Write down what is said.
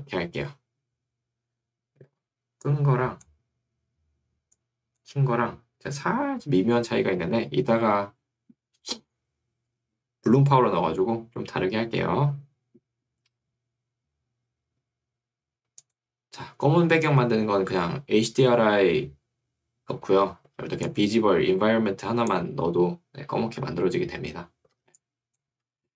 이렇게 할게요. 끈 거랑 킨 거랑 살짝 미묘한 차이가 있는데 이따가 블룸 파우더 넣어가지고 좀 다르게 할게요. 자, 검은 배경 만드는 건 그냥 HDRI 넣고요. 그냥 비지벌 인바이러먼트 하나만 넣어도 검게 만들어지게 됩니다.